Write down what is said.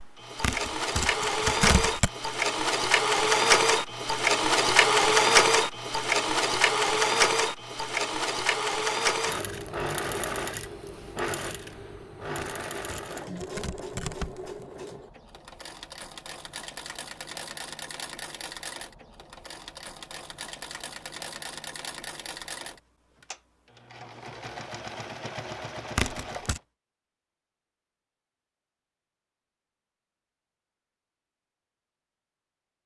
(no speech)